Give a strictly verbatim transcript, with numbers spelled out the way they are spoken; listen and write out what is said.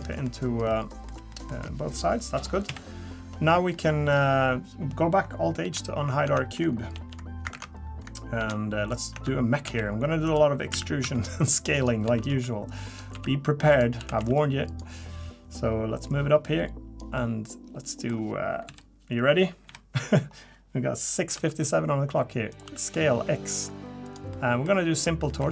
into uh, uh, both sides. That's good. Now we can uh, go back Alt H to unhide our cube. And uh, let's do a mech here. I'm gonna do a lot of extrusion and scaling like usual. Be prepared, I've warned you. So let's move it up here and let's do, uh, are you ready? We got six fifty-seven on the clock here. Scale X. And we're gonna do simple torch.